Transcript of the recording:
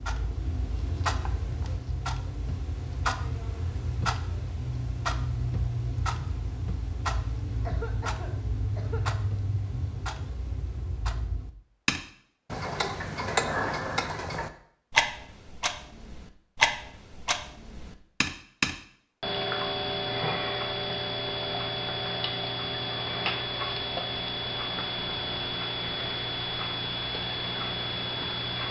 (no speech)